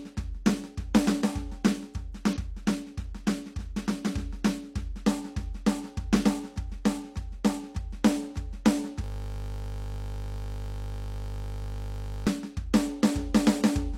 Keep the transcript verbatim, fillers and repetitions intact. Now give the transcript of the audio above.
(no speech)